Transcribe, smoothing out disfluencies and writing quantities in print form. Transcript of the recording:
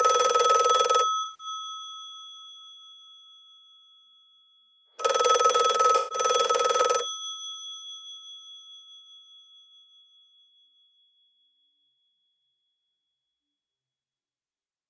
(no speech)